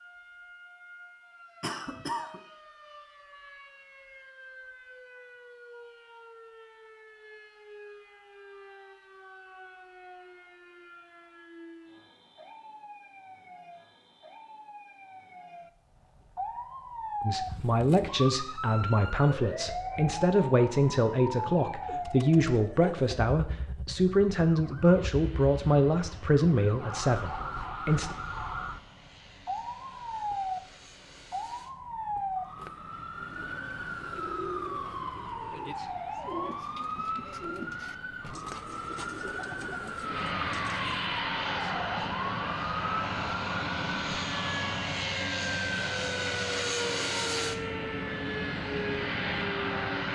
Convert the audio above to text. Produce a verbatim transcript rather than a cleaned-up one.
My lectures and my pamphlets. Instead of waiting till eight o'clock, the usual breakfast hour, Superintendent Birchall brought my last prison meal at seven. Inst